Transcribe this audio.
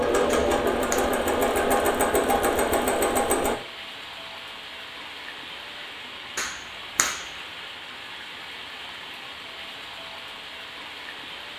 (no speech)